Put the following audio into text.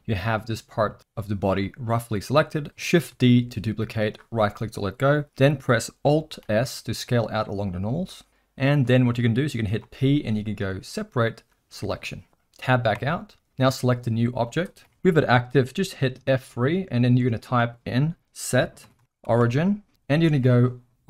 you have this part of the body roughly selected. Shift D to duplicate, right click to let go, then press Alt S to scale out along the normals. And then what you can do is you can hit P and you can go separate selection. Tab back out. Now select the new object. With it active, just hit F3 and then you're going to type in set origin and you're going to go